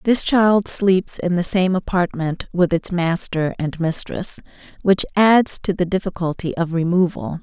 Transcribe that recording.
This child sleeps in the same apartment with its master and mistress, which adds to the difficulty of removal.